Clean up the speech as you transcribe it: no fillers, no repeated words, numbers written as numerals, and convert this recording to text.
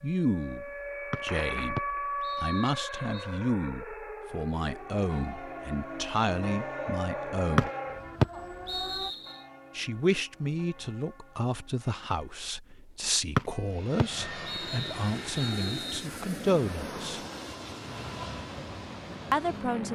You, Jade. I must have you for my own, entirely my own. She wished me to look after the house, to see callers and answer notes of condolence. Rather prone to